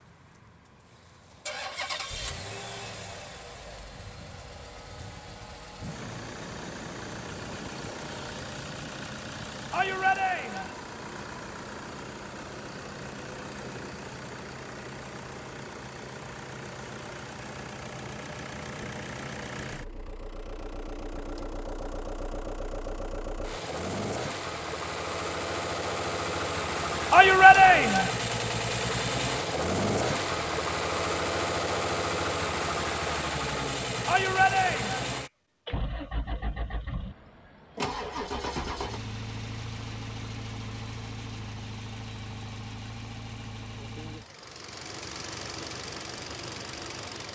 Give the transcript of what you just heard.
Are you ready? Are you ready? Are you ready?